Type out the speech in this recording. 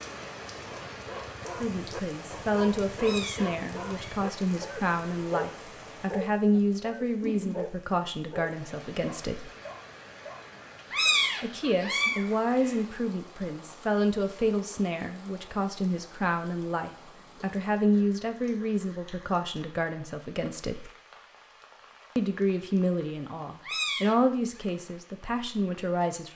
Heracles fell into a fatal snare which cost him his crown and life, after having used every reasonable precaution to guard himself against it. Aeacus, a wise and prudent prince, fell into a fatal snare which cost him his crown and life, after having used every reasonable precaution to guard himself against it. A degree of humility and awe. In all of these cases, the passion which arises